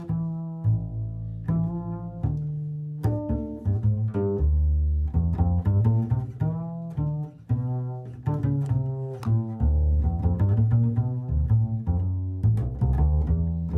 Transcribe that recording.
(no speech)